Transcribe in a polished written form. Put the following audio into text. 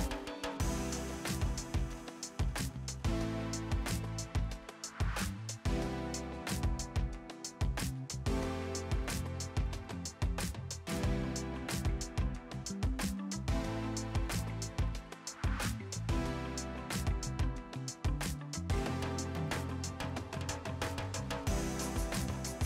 (no speech)